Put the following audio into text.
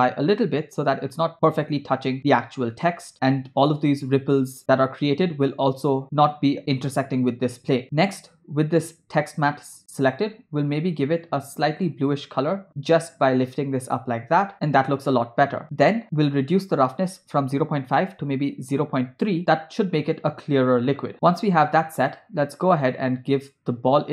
by a little bit so that it's not perfectly touching the actual text, and all of these ripples that are created will also not be intersecting with this plane. Next, with this text matte selected, we'll maybe give it a slightly bluish color just by lifting this up like that, and that looks a lot better. Then we'll reduce the roughness from 0.5 to maybe 0.3. That should make it a clearer liquid. Once we have that set, let's go ahead and give the ball